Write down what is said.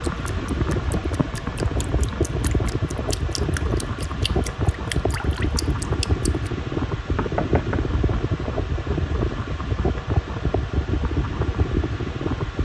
(no speech)